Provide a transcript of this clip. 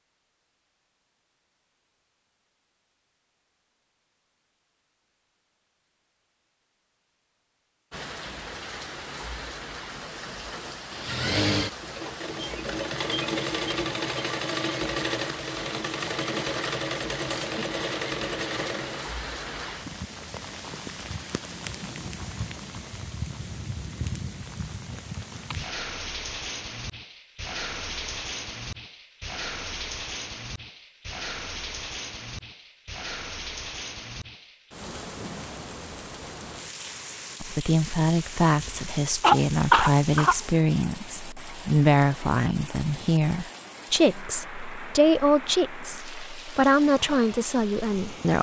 With the emphatic facts of history and our private experience, and verifying them here. Chicks. Day-old chicks. But I'm not trying to sell you any. They're